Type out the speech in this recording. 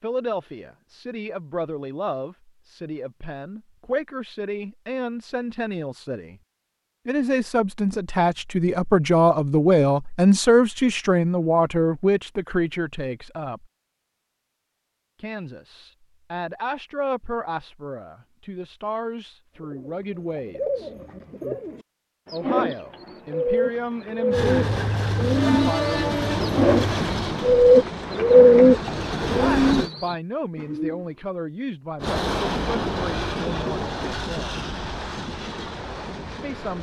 Philadelphia, City of Brotherly Love, City of Penn, Quaker City, and Centennial City. It is a substance attached to the upper jaw of the whale and serves to strain the water which the creature takes up. Kansas. Ad astra per aspera, to the stars through rugged ways. Ohio. Imperium in imperium. Black is by no means the only color used by Mexico, but may